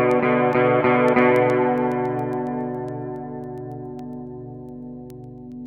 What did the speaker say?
(no speech)